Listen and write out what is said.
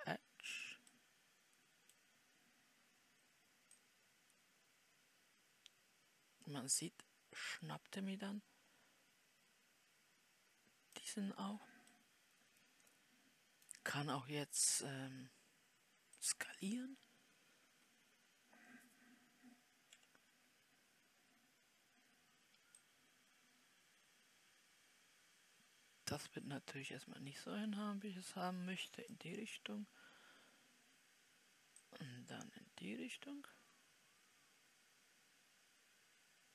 etch. Man sieht, schnappte mir dann diesen auch. Kann auch jetzt skalieren. Das wird natürlich erstmal nicht so hinhaben, wie ich es haben möchte, in die Richtung. Und dann in die Richtung.